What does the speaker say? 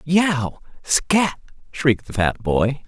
"Yow! Scat!" shrieked the fat boy.